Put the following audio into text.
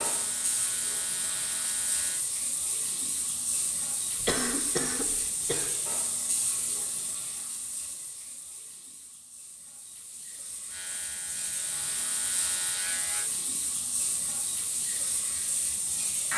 (no speech)